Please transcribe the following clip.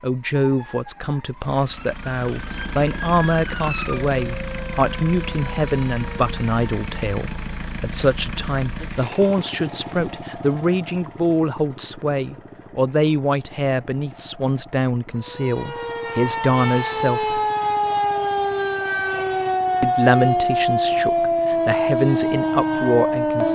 O Jove, what's come to pass that thou, thine armour cast away, art mute in heaven and but an idle tale? At such a time the horns should sprout, the raging bull hold sway, or they white hair beneath swan's down conceal. Here's Dana's self with lamentations shook, the heavens in uproar and confusion.